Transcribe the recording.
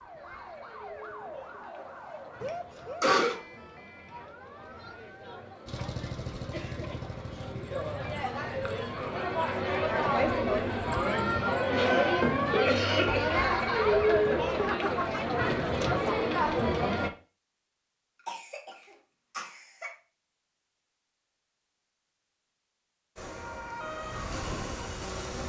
(no speech)